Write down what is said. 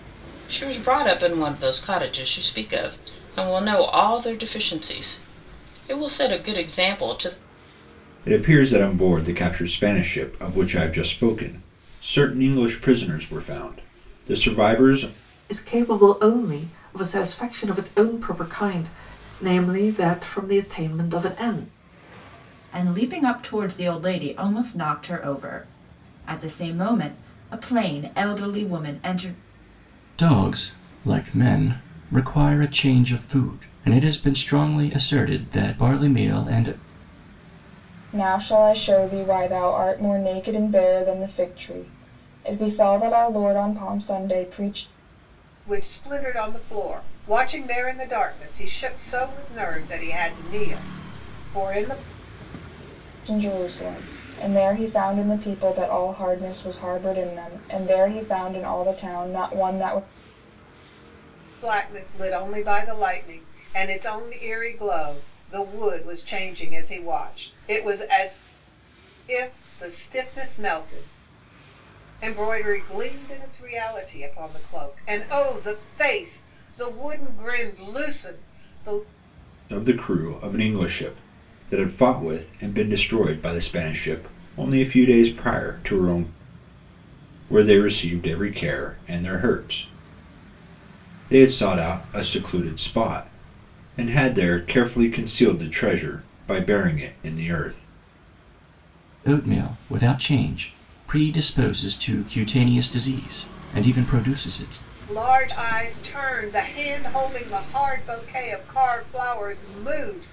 She was brought up in one of those cottages you speak of, and will know all their deficiencies. It will set a good example to... It appears that on board the captured Spanish ship of which I have just spoken, certain English prisoners were found. The survivors is capable only of a satisfaction of its own proper kind, namely that from the attainment of an end. And leaping up towards the old lady almost knocked her over. At the same moment, a plain, elderly woman entered. Dogs, like men, require a change of food, and it has been strongly asserted that barley meal and... Now shall I show thee why thou art more naked and bare than the fig tree. It befell that our Lord on Palm Sunday preached, which splintered on the floor. Watching there in the darkness, he shook so with nerves that he had to kneel. For in Jerusalem, and there he found in the people that all hardness was harbored in them, and there he found in all the town not one that was blackness lit only by the lightning, and its own eerie glow. The wood was changing as he watched. It was as if the stiffness melted. Embroidery gleamed in its reality upon the cloak, and oh, the face! The wooden grin loosened. Of the crew of an English ship that had fought with and been destroyed by the Spanish ship only a few days prior to her own, where they received every care and their hurts. They had sought out a secluded spot, and had there carefully concealed the treasure by burying it in the earth. Oatmeal, without change, predisposes to cutaneous disease, and even produces it. Large eyes turned, the hand holding the hard bouquet of carved flowers moved.